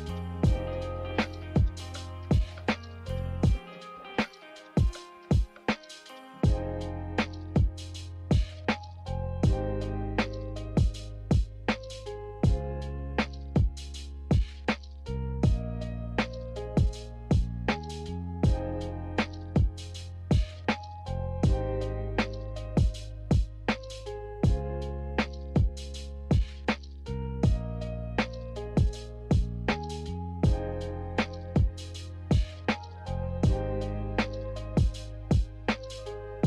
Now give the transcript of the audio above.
(no speech)